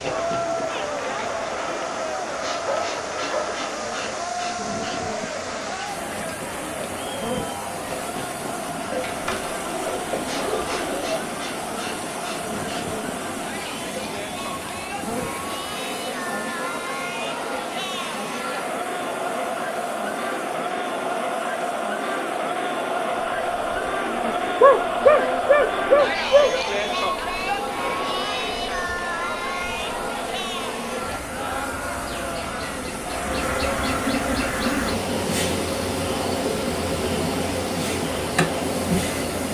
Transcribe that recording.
(no speech)